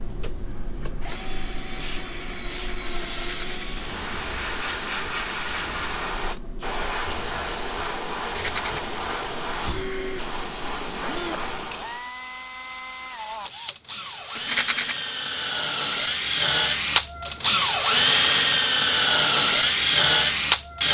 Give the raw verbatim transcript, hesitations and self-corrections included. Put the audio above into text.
(no speech)